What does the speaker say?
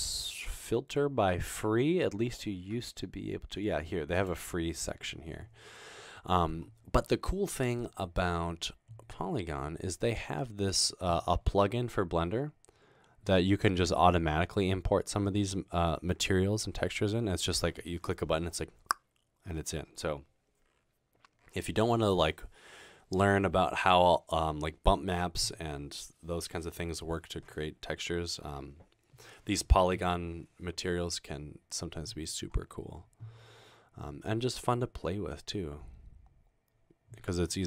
filter by free. At least you used to be able to. Yeah, here they have a free section here. But the cool thing about Polygon is they have this a plugin for Blender that you can just automatically import some of these materials and textures in. It's just like you click a button, it's like, and it's in. So if you don't want to like learn about how like bump maps and those kinds of things work to create textures, these Polygon materials can sometimes be super cool and just fun to play with too, because it's easy.